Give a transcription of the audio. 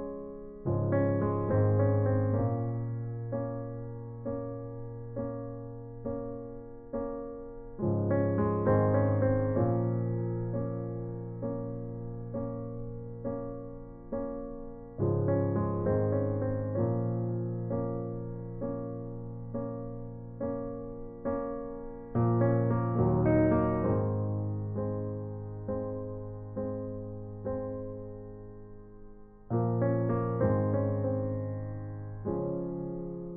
(no speech)